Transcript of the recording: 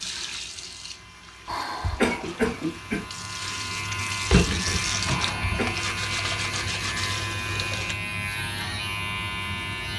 (no speech)